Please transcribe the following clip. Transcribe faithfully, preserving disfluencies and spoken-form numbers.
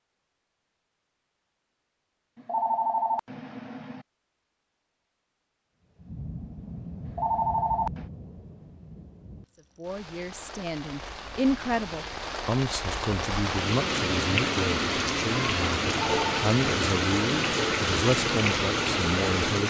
Four years standing. Incredible. Thomas has contributed much of his noteworthy history and method, and as a rule, it is less complex and more intelligent